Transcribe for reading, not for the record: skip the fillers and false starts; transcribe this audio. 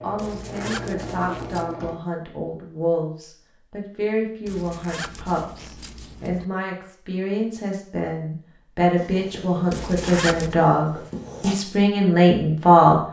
Almost any good fox dog will hunt old wolves, but very few will hunt pups, and my experience has been that a bitch will hunt quicker than a dog. We spring in late in fall.